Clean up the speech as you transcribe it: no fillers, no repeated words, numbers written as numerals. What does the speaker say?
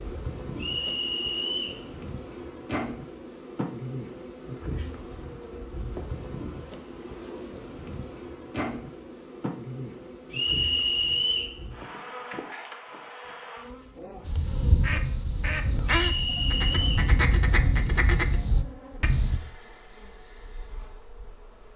(no speech)